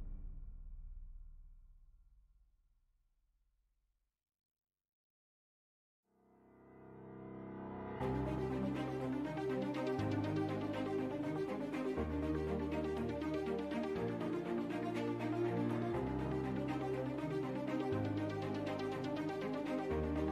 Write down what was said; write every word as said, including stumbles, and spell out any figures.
(no speech)